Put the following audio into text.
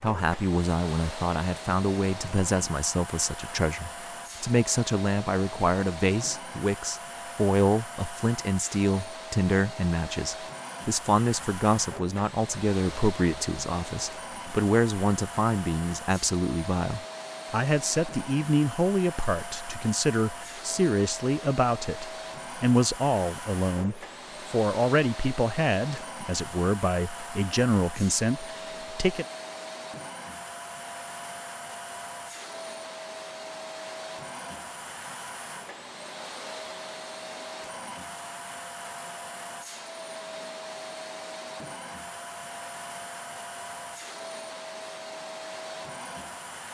How happy was I when I thought I had found a way to possess myself with such a treasure. To make such a lamp I required a vase, wicks, oil, a flint and steel, tinder, and matches. This fondness for gossip was not altogether appropriate to his office, but where is one to find beings absolutely vile? I had set the evening wholly apart to consider seriously about it, and was all alone, for already people had, as it were by a general consent, taken